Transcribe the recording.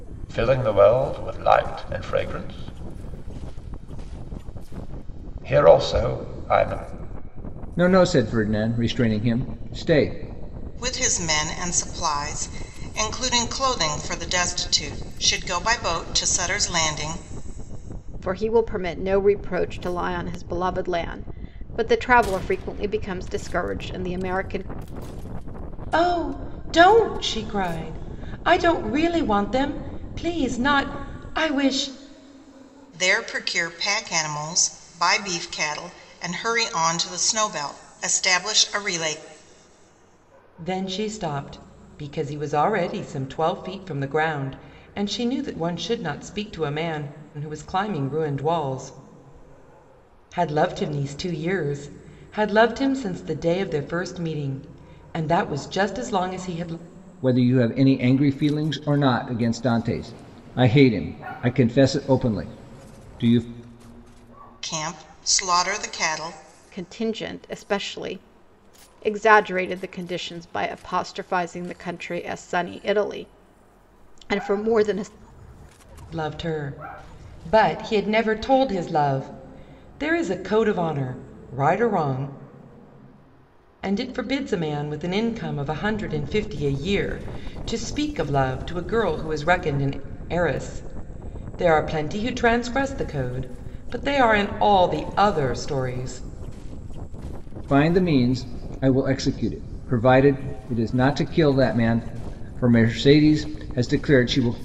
filling the world with light and fragrance. Here also, Ivan. No, said Ferdinand, restraining him. Stay. With his men and supplies, including clothing for the destitute, should go by boat to Sutter's Landing. For he will permit no reproach to lie on his beloved land, but the traveler frequently becomes discouraged, and the American... Oh, don't, she cried. I don't really want them. Please, not... I wish... There procure pack animals, buy beef cattle, and hurry on to the snow belt. Establish a relay. Then she stopped, because he was already some 12 feet from the ground, and she knew that one should not speak to a man who was climbing ruined walls. Had loved him these 2 years, had loved him since the day of their first meeting, and that was just as long as he had... Whether you have any angry feelings or not against Dantes, I hate him. I confess it openly. Do you... Camp, slaughter the cattle. Contingent, especially, exaggerated the conditions by apostrophizing the country as sunny Italy. And for more than a... Loved her. But he had never told his love. There is a code of honor, right or wrong, and it forbids a man with an income of 150 a year to speak of love to a girl who is reckoned an heiress. There are plenty who transgress the code, but they are in all the other stories. Find the means, I will execute it, provided it is not to kill that man, for Mercedes has declared she will